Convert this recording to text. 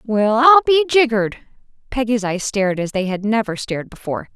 Well, I'll be jiggered. Peggy's eyes stared as they had never stared before.